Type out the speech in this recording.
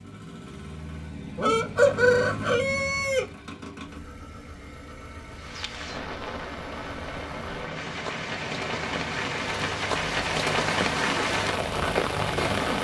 (no speech)